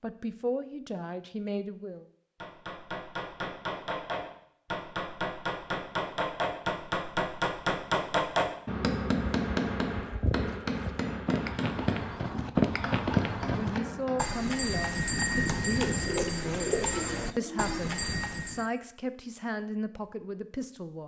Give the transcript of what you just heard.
but before he died he made a will. When he saw coming along the queerest looking boy. This happened that Sikes kept his hand in the pocket where the pistol was.